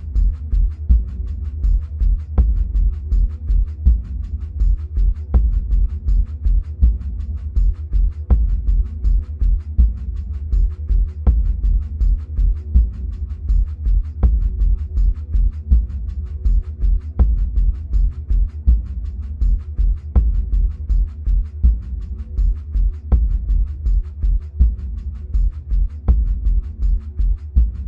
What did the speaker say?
(no speech)